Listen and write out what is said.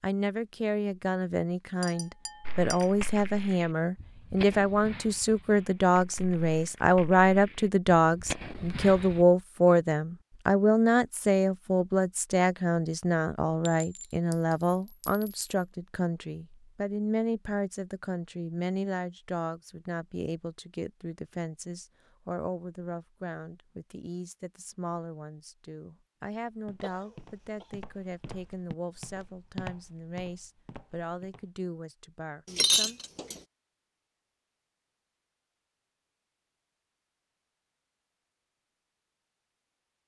I never carry a gun of any kind, but always have a hammer, and if I want to succor the dogs in the race, I will ride up to the dogs and kill the wolf for them. I will not say a full-blood staghound is not all right in a level, unobstructed country, but in many parts of the country, many large dogs would not be able to get through the fences or over the rough ground with the ease that the smaller ones do. I have no doubt but that they could have taken the wolf several times in the race, but all they could do was to bark.